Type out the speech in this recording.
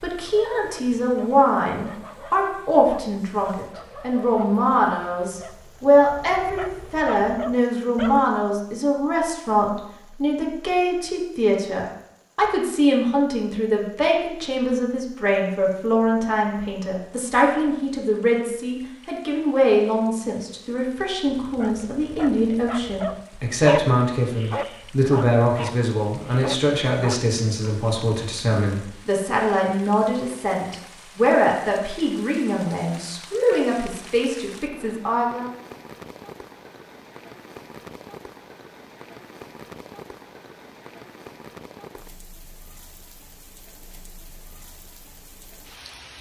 But Chiantis of wine are often drugged, and Romano's, well, every fella knows Romano's is a restaurant near the Gaiety Theatre. I could see him hunting through the vacant chambers of his brain for a Florentine painter. The stifling heat of the Red Sea had given way long since to the refreshing coolness of the Indian Ocean. Except Mount Kyffin, little bare rock is visible, and its stretch out this distance is impossible to determine. The satellite nodded assent, whereat the pea-green young man, screwing up his face to fix his eyebrow,